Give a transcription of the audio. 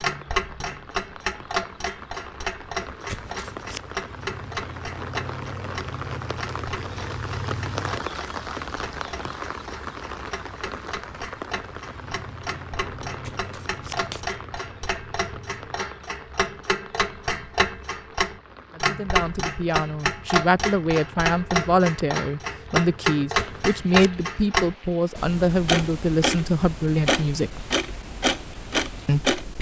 Then down to the piano, she rattled away a triumphant voluntary on the keys, which made the people pause under her window to listen to her brilliant music.